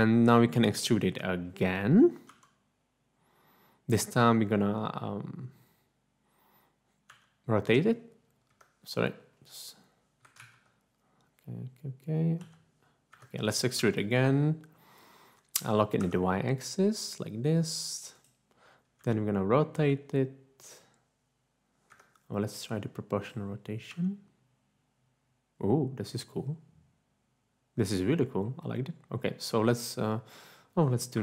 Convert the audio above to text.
And now we can extrude it again. This time we're gonna rotate it. Sorry. Okay, let's extrude again. I'll lock it in the y-axis like this. Then we're gonna rotate it. Well, let's try the proportional rotation. Oh, this is cool. This is really cool. I liked it. Okay, so let's do